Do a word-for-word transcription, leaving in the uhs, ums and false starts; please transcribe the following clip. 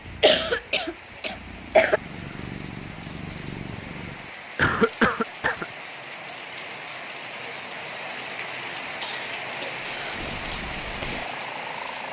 (no speech)